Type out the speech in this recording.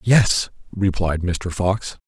"Yes," replied Mr. Fox.